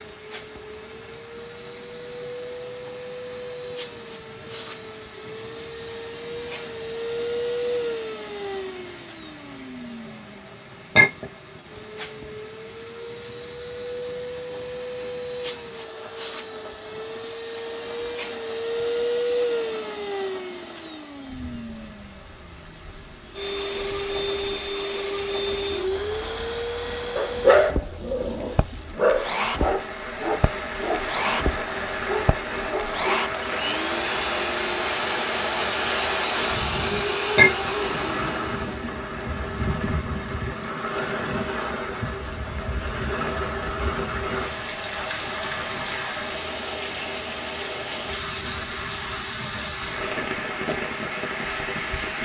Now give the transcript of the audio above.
(no speech)